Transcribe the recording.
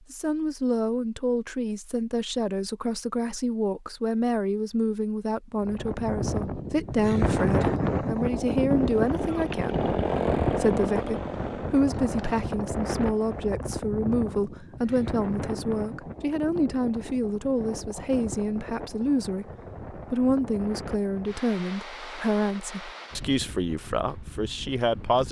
The sun was low and tall trees sent their shadows across the grassy walks where Mary was moving without bonnet or parasol. "Sit down, Fred. I'm ready to hear and do anything I can," said the vicar, who was busy packing some small objects for removal and went on with his work. She had only time to feel that all this was hazy and perhaps illusory, but one thing was clear and determined: her answer. Excuse for Euphra, for she had positive